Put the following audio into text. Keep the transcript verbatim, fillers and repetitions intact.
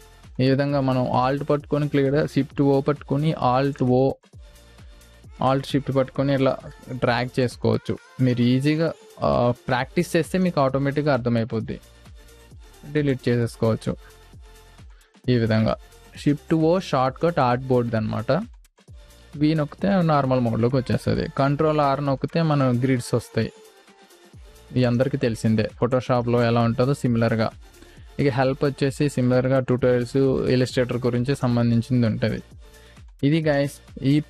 ఈ విధంగా మనం ఆల్ట్ పట్టుకొని క్లియర్గా షిఫ్ట్ ఓ పట్టుకొని ఆల్ట్ ఓ ఆల్ట్ షిఫ్ట్ పట్టుకొని ఇట్లా డ్రాగ్ చేసుకోవచ్చు. మీరు ఈజీగా ప్రాక్టీస్ చేస్తే మీకు ఆటోమేటిక్గా అర్థమైపోద్ది. డిలీట్ చేసేసుకోవచ్చు ఈ విధంగా. షిఫ్ట్ ఓ షార్ట్ కట్ ఆర్ట్ బోర్డ్ అనమాట. వి నొక్కితే నార్మల్ మోడ్లోకి వచ్చేస్తుంది. కంట్రోల్ ఆర్ నొక్కితే మన గ్రిడ్స్ వస్తాయి. ఇది అందరికీ తెలిసిందే, ఫోటోషాప్లో ఎలా ఉంటుందో సిమిలర్గా. ఇక హెల్ప్ వచ్చేసి సిమిలర్గా ట్యూటోరియల్స్ ఇలస్ట్రేటర్ గురించి సంబంధించింది ఉంటుంది. ఇది గైస్ ఈ